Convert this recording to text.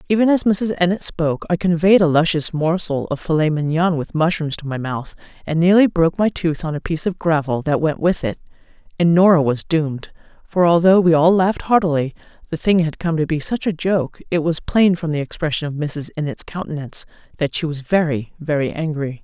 Even as Mrs. Ennet spoke, I conveyed a luscious morsel of filet mignon with mushrooms to my mouth, and nearly broke my tooth on a piece of gravel that went with it. And Nora was doomed, for although we all laughed heartily, the thing had come to be such a joke, it was plain from the expression of Mrs. Ennet's countenance that she was very, very angry.